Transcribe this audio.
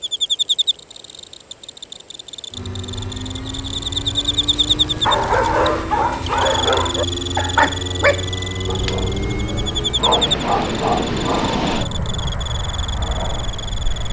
(no speech)